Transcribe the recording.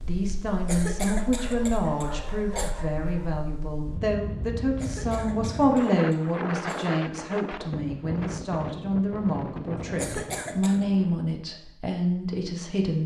These diamonds, some of which were large, proved very valuable, though the total sum was far below what Mr. James hoped to make when he started on the remarkable trip. My name on it, and it is hidden